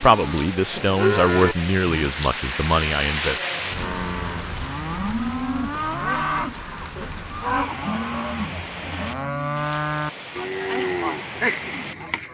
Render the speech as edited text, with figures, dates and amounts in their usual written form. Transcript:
Probably the stones are worth nearly as much as the money I invest.